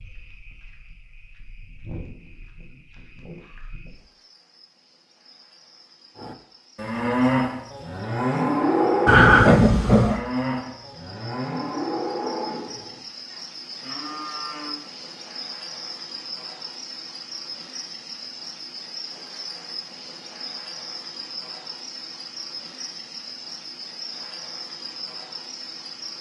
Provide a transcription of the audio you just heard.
(no speech)